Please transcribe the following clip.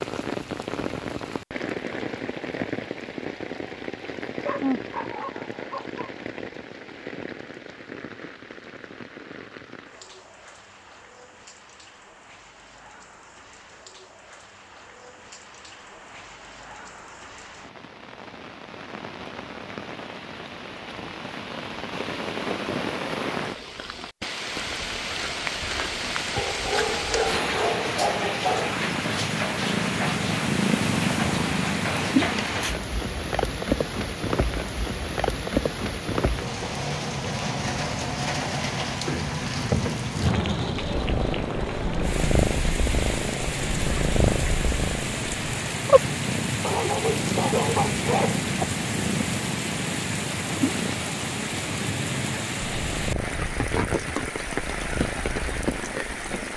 (no speech)